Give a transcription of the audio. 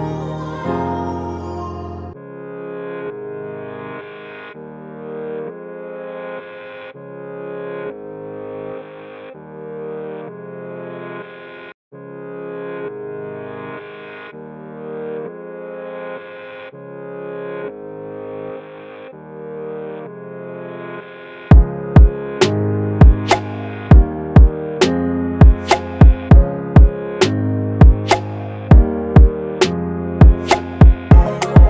(no speech)